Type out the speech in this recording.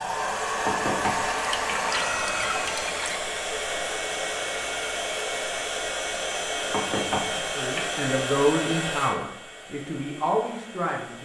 And the golden power is to be always striving